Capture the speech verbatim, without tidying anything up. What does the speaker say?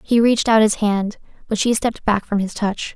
He reached out his hand, but she stepped back from his touch.